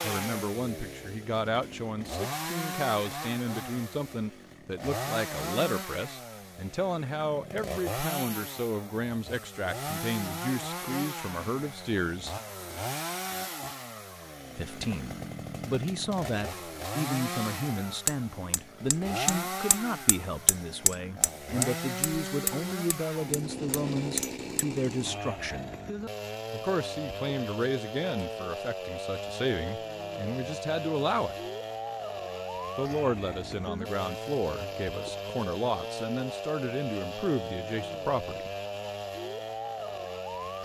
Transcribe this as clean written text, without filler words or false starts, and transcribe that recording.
I remember one picture he got out showing 16 cows standing between something that looked like a letterpress and telling how every pound or so of Graham's extract contained the juice squeezed from a herd of steers. 15. But he saw that, even from a human standpoint, the nation could not be helped in this way, and that the Jews would only rebel against the Romans to their destruction. Of course, he claimed to raise again for effecting such a saving, and we just had to allow it. The Lord let us in on the ground floor, gave us corner lots, and then started in to improve the adjacent property.